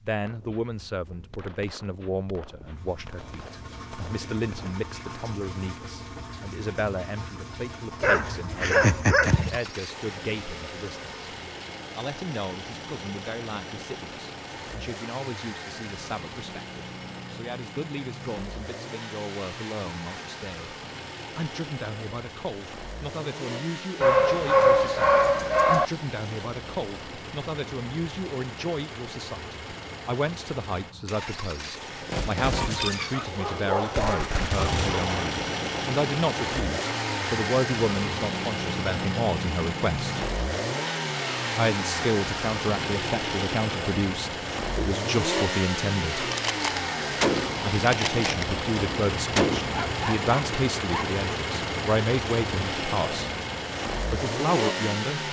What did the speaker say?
Then the woman servant brought a basin of warm water and washed her feet, and Mr. Linton mixed the tumbler of negus, and Isabella emptied a plateful of cakes in her lap, and Edgar stood gaping at a distance. I let him know that his cousin would very likely sit with us, and she had been always used to see the Sabbath respected, so he had as good leave his guns and bits of indoor work alone while she stayed. I'm driven down here by the cold, not either to amuse you or enjoy your society. I'm driven down here by the cold, not either to amuse you or enjoy your society. I went to the Heights as I proposed. My housekeeper entreated me to bear a little note from her to the young lady, and I did not refuse, for the worthy woman was not conscious of anything odd in her request. I had the skill to counteract the effect of the counter produced. It was just what he intended. And his agitation precluded further speech. He advanced hastily to the entrance, where I made way for him to pass. "Little flower up yonder,"